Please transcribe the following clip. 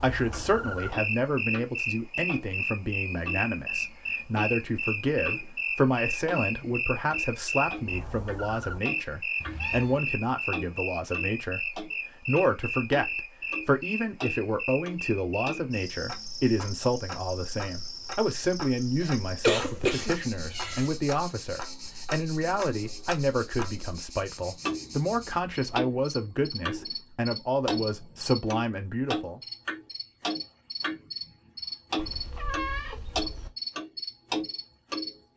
I should certainly have never been able to do anything from being magnanimous, neither to forgive, for my assailant would perhaps have slapped me from the laws of nature, and one cannot forgive the laws of nature, nor to forget, for even if it were owing to the laws of nature, it is insulting all the same. I was simply amusing myself with the petitioners and with the officer, and in reality I never could become spiteful. The more conscious I was of goodness, and of all that was sublime and beautiful,